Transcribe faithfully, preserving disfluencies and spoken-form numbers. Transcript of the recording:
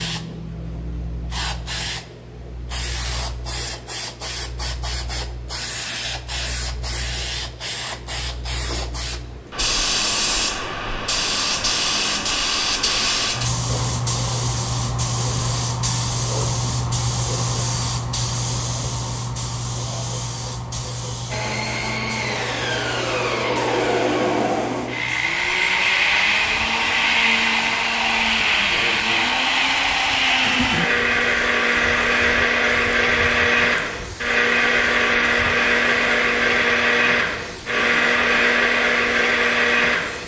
(no speech)